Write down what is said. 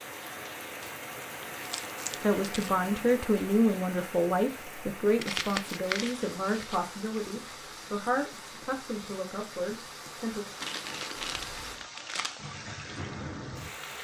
That was to bind her to a new and wonderful life, with great responsibilities and large possibilities. Her heart, accustomed to look upward,